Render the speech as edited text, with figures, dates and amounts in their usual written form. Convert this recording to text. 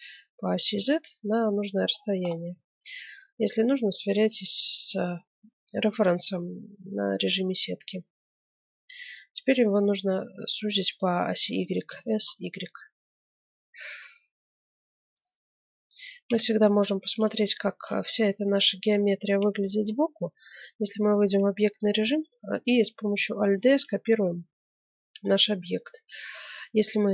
по оси Z на нужное расстояние. Если нужно, сверяйтесь с референсом на режиме сетки. Теперь его нужно сузить по оси Y, SY. Мы всегда можем посмотреть, как вся эта наша геометрия выглядит сбоку, если мы выйдем в объектный режим и с помощью Alt-D скопируем наш объект. Если мы